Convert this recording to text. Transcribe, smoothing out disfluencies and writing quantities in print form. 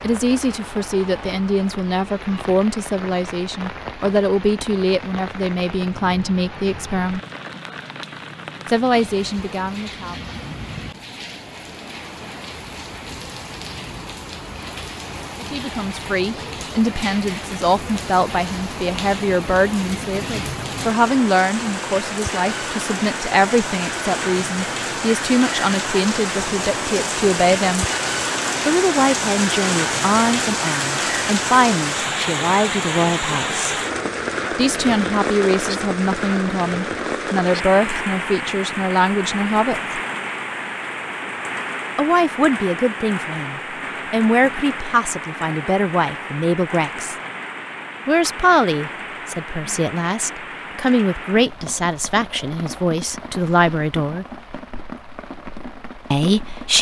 It is easy to foresee that the Indians will never conform to civilization, or that it will be too late whenever they may be inclined to make the experiment. Civilization began in the cabin. If he becomes free, independence is often felt by him to be a heavier burden than slavery, for having learned in the course of his life to submit to everything except reason, he is too much unacquainted with her dictates to obey them. The little white hen journeyed on, and finally she arrived at the royal palace. These two unhappy races have nothing in common, neither birth, nor features, nor language, nor habits. A wife would be a good thing for him, and where could he possibly find a better wife than Mabel Grex? "Where's Polly?" said Percy at last, coming with great dissatisfaction in his voice to the library door.